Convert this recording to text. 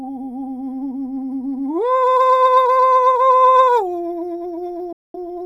(no speech)